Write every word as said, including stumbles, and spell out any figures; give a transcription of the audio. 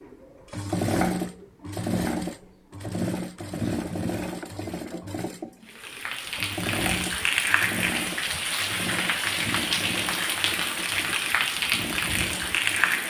(no speech)